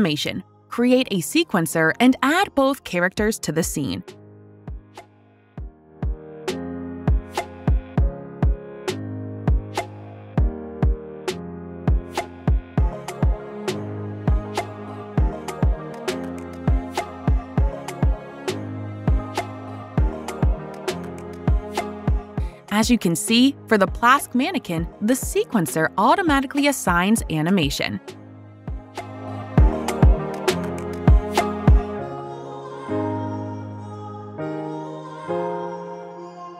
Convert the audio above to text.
animation. Create a sequencer and add both characters to the scene. As you can see, for the Plask mannequin, the sequencer automatically assigns animation.